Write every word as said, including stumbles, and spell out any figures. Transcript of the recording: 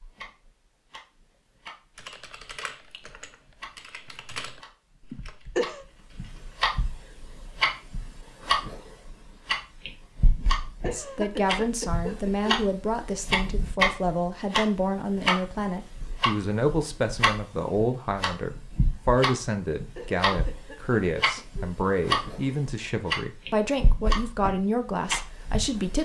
That Gavrin Sarn, the man who had brought this thing to the fourth level, had been born on the inner planet. He was a noble specimen of the old Highlander, far descended, gallant, courteous, and brave, even to chivalry. By drink what you've got in your glass, I should be tipsy.